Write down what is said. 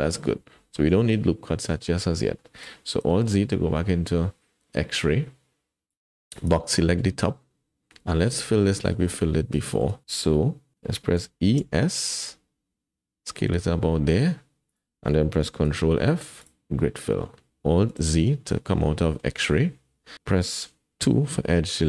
That's good. So we don't need loop cuts just as yet. So Alt-Z to go back into X-ray. Box select the top. And let's fill this like we filled it before. So let's press ES. Scale it about there. And then press Control F. Grid fill. Alt-Z to come out of X-ray. Press 2 for edge select.